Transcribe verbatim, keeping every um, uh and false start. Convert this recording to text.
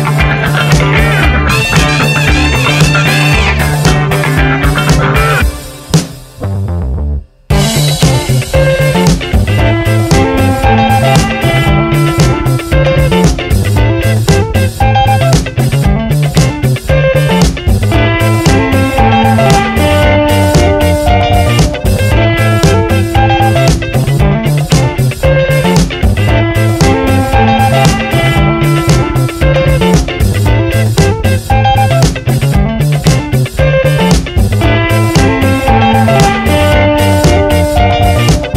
(no speech)